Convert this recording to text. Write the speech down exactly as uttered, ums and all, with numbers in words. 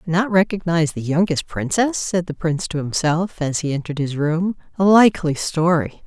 "Not recognize the youngest princess?" said the prince to himself as he entered his room. "A likely story."